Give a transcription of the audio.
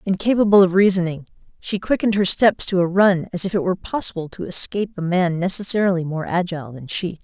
Incapable of reasoning, she quickened her steps to a run as if it were possible to escape a man necessarily more agile than she.